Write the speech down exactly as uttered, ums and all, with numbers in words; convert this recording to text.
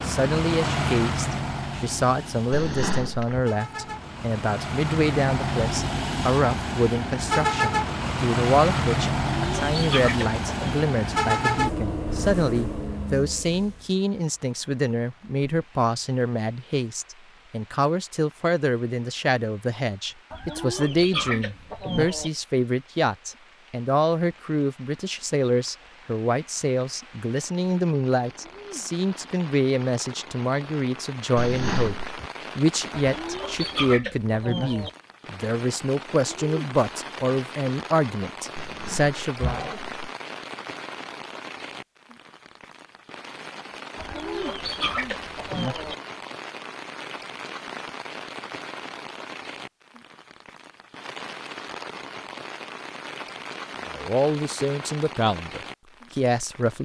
Suddenly, as she gazed, she saw at some little distance on her left, and about midway down the cliffs, a rough wooden construction, through the wall of which a tiny red light glimmered like a beacon. Suddenly, those same keen instincts within her made her pause in her mad haste, and cower still farther within the shadow of the hedge. It was the Daydream, Percy's favorite yacht, and all her crew of British sailors, her white sails glistening in the moonlight, seemed to convey a message to Marguerite of joy and hope, which yet she feared could never be. "There is no question of but or of any argument," said Chauvelin. "All the saints in the calendar?" he asked roughly.